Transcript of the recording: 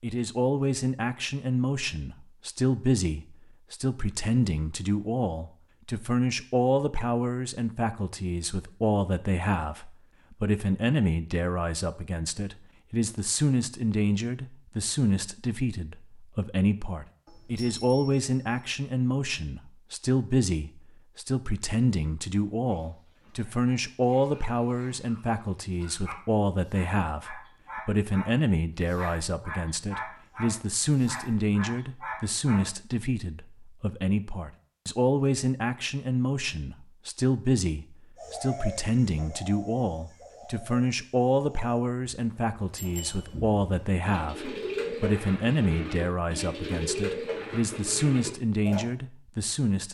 It is always in action and motion, still busy, still pretending to do all, to furnish all the powers and faculties with all that they have. But if an enemy dare rise up against it, it is the soonest endangered, the soonest defeated, of any part. It is always in action and motion, still busy, still pretending to do all, to furnish all the powers and faculties with all that they have. But if an enemy dare rise up against it, it is the soonest endangered, the soonest defeated, of any part. It is always in action and motion, still busy, still pretending to do all, to furnish all the powers and faculties with all that they have. But if an enemy dare rise up against it, it is the soonest endangered, the soonest